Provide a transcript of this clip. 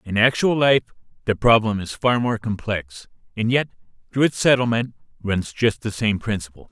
In actual life, the problem is far more complex, and yet, Druid settlement runs just the same principle.